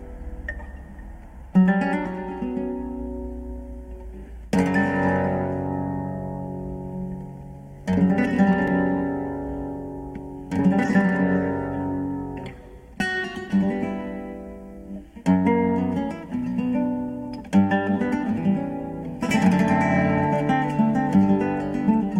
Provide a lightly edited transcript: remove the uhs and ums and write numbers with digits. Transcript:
(no speech)